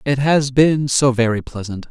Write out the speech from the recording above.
It has been so very pleasant.